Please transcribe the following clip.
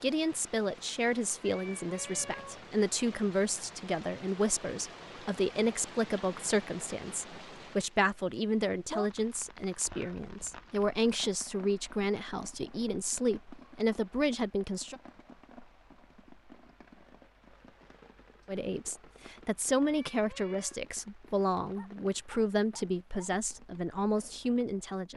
Gideon Spilett shared his feelings in this respect, and the two conversed together in whispers of the inexplicable circumstance, which baffled even their intelligence and experience. They were anxious to reach Granite House to eat and sleep, and if the bridge had been constructed by apes, that so many characteristics belong which prove them to be possessed of an almost human intelligence.